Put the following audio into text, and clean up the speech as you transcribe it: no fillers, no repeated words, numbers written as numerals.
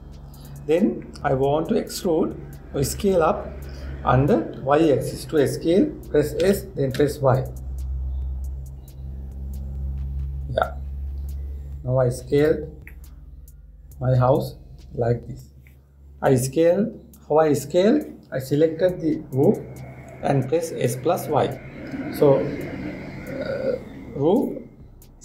Then I want to extrude or scale up on the y-axis. To scale, press S, then press Y. Yeah. Now I scaled my house like this. I selected the roof and press S plus Y. So roof